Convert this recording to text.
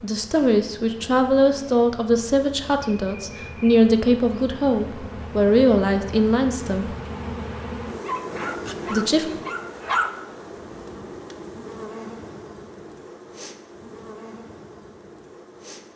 The stories which travelers told of the savage Hottentots near the Cape of Good Hope were realized in Leinster. The chief